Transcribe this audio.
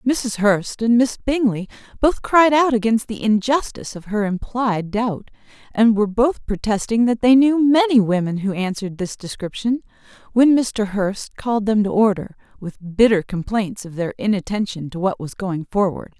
Mrs. Hurst and Miss Bingley both cried out against the injustice of her implied doubt, and were both protesting that they knew many women who answered this description, when Mr. Hurst called them to order, with bitter complaints of their inattention to what was going forward.